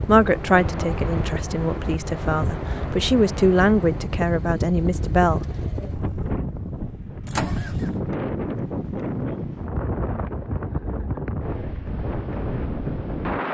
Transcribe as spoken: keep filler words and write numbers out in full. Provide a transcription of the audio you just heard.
Margaret tried to take an interest in what pleased her father, but she was too languid to care about any Mister Bell.